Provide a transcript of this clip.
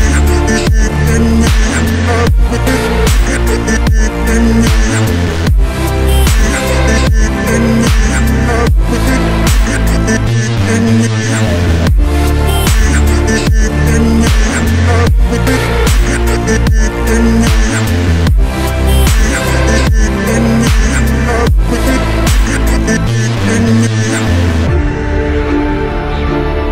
(no speech)